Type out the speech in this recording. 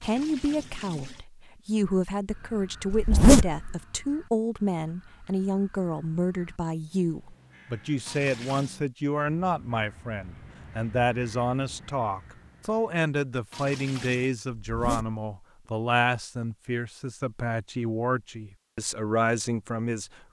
Can you be a coward, you who have had the courage to witness the death of 2 old men and a young girl murdered by you? But you say at once that you are not my friend, and that is honest talk. So ended the fighting days of Geronimo, the last and fiercest Apache war chief, arising from his